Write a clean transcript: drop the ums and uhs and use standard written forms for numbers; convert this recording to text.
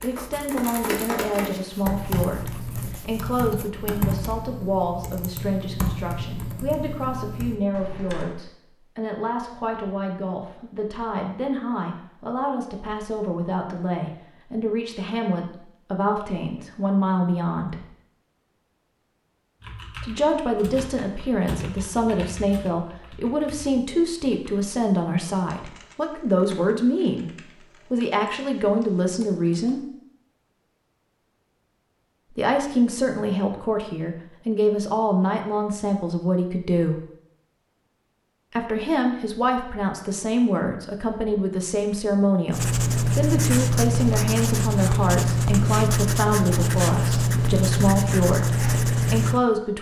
It extends along the inner edge of a small fjord, enclosed between the basaltic walls of the strangest construction. We had to cross a few narrow fjords, and at last quite a wide gulf. The tide, then high, allowed us to pass over without delay, and to reach the hamlet of Alftanes, 1 mile beyond. To judge by the distant appearance of the summit of Snaefell, it would have seemed too steep to ascend on our side. What could those words mean? Was he actually going to listen to reason? The Ice King certainly held court here, and gave us all night-long samples of what he could do. After him, his wife pronounced the same words, accompanied with the same ceremonial. Then the two, placing their hands upon their hearts, inclined profoundly before us, to the small fjord, enclosed between